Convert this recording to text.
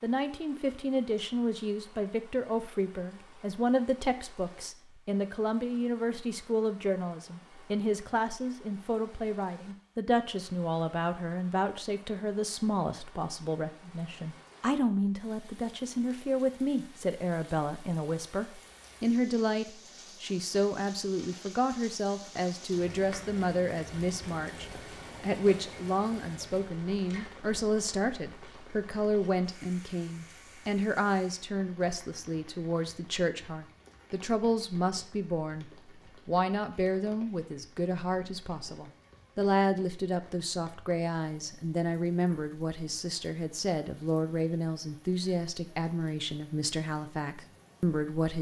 The 1915 edition was used by Victor O. Freeburg as one of the textbooks in the Columbia University School of Journalism in his classes in photoplay writing. The Duchess knew all about her and vouchsafed to her the smallest possible recognition. "I don't mean to let the Duchess interfere with me," said Arabella in a whisper. In her delight, she so absolutely forgot herself as to address the mother as Miss March, at which long unspoken name Ursula started. Her color went and came, and her eyes turned restlessly towards the church hearth. The troubles must be borne. Why not bear them with as good a heart as possible? The lad lifted up those soft grey eyes, and then I remembered what his sister had said of Lord Ravenel's enthusiastic admiration of Mr. Halifax.